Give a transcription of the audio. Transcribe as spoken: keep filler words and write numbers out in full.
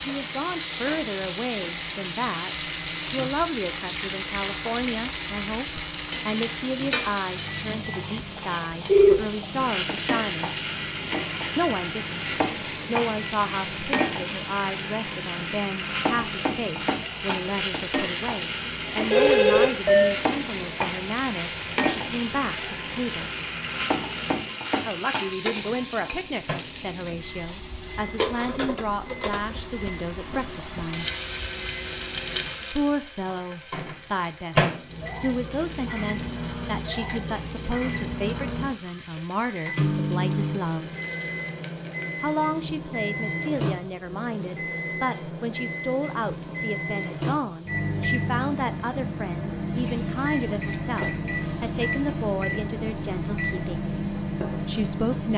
He has gone further away than that, to a lovelier country than California, I hope." And Miss Celia's eyes turned to the deep sky, where early stars were shining. No one didn't. No one saw how fixedly her eyes rested on Ben's happy face when the letters were put away, and no one minded the new gentleness in her manner as she came back to the table. "How lucky we didn't go in for a picnic," said Horatio, as the slanting drops splashed the windows at breakfast time. "Poor fellow!" sighed Bessie, who was so sentimental that she could but suppose her favourite cousin a martyr to blighted love. How long she played Miss Celia never minded, but when she stole out to see if Ben had gone, she found that other friends, even kinder than herself, had taken the boy into their gentle keeping. She spoke